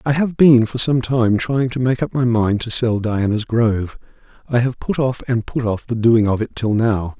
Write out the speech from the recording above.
I have been for some time trying to make up my mind to sell Diana's Grove. I have put off and put off the doing of it till now.